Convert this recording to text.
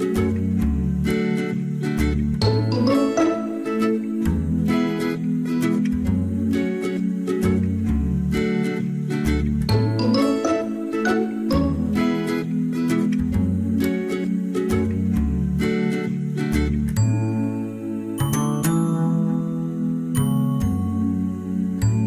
(no speech)